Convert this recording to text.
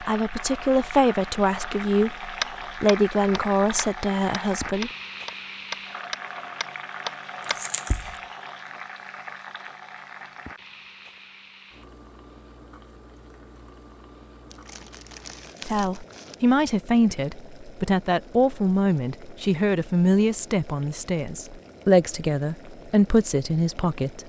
"I've a particular favour to ask of you," Lady Glencora said to her husband. "Tell." He might have fainted, but at that awful moment she heard a familiar step on the stairs, legs together, and puts it in his pocket.